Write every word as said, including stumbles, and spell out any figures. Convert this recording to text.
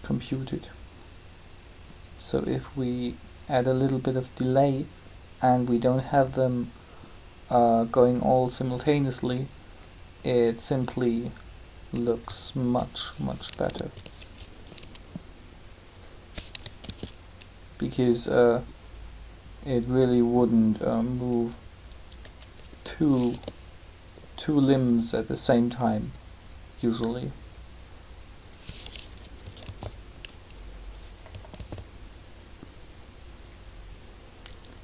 computed. So if we add a little bit of delay and we don't have them uh, going all simultaneously, it simply looks much much better, because uh, it really wouldn't uh, move two two limbs at the same time usually.